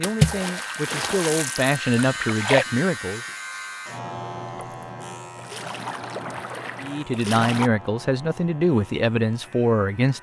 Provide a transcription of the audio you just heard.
The only thing which is still old-fashioned enough to reject miracles, to deny miracles, has nothing to do with the evidence for or against